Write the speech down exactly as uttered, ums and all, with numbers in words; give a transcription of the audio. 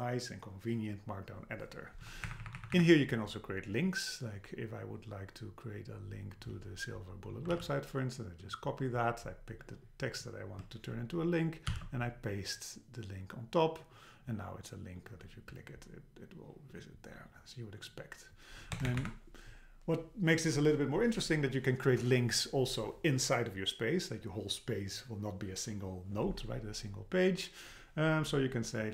nice and convenient Markdown editor. In here you can also create links, like if I would like to create a link to the Silver Bullet website, for instance, I just copy that, I pick the text that I want to turn into a link, and I paste the link on top. And now it's a link that if you click it, it, it will visit there, as you would expect. And what makes this a little bit more interesting, that you can create links also inside of your space, like your whole space will not be a single node, right, a single page. Um, so you can say,